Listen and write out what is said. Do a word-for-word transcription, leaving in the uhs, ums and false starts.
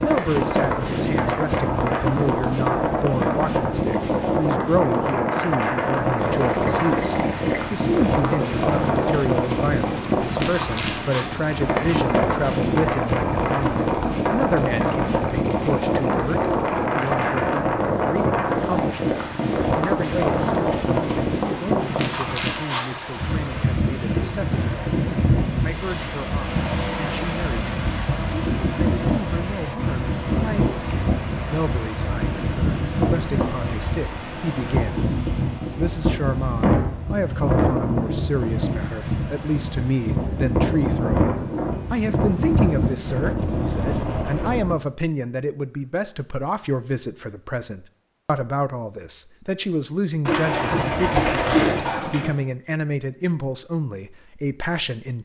Thorberg sat with his hands resting on the familiar knob-formed walking-stick, whose growing he had seen before his joyous use. The scene to him was not the material environment of his person, but a tragic vision that traveled with him like a conduit. Another man came walking the porch to work, one who even in reading had accomplishments. In every way a simpleton, and yet only conscious of the hand which the training had made a necessity almost. I urged her on, and she married me. See, I would do her no harm. I—" Melbury's eye met hers. Resting upon his stick, he began: "Missus Sharman, I have come upon a more serious matter, at least to me, than tree-throwing." "I have been thinking of this, sir," he said, "and I am of opinion that it would be best to put off your visit for the present." Thought about all this, that she was losing judgment and dignity of late, becoming an animated impulse only, a passion in